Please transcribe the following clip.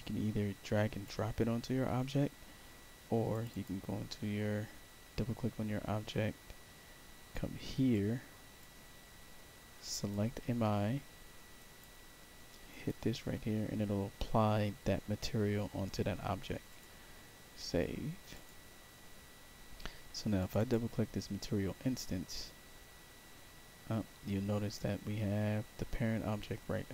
You can either drag and drop it onto your object, or you can go into your, double click on your object, come here, select MI, hit this right here, and it'll apply that material onto that object. Save. So now if I double click this material instance, you'll notice that we have the parent object right